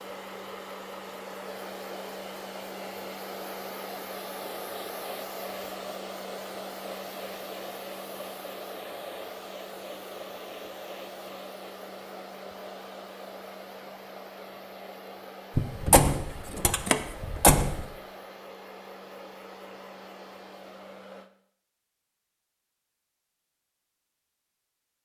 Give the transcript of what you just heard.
(no speech)